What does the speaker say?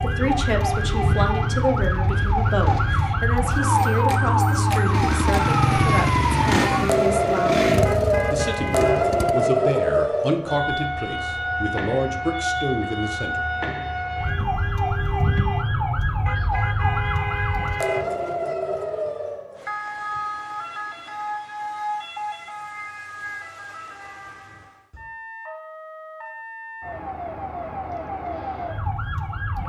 The 3 chips which he flung into the river became a boat, and as he steered across the stream, the serpent put up its head and hissed loudly. The city was a bare, uncarpeted place with a large brick stove in the center.